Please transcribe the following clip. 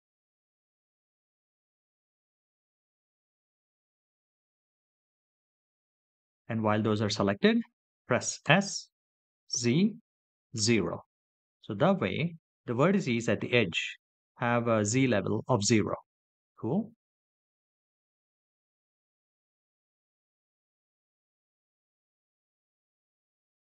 And while those are selected, press S, Z, 0. So that way, the vertices at the edge have a Z level of 0. Cool?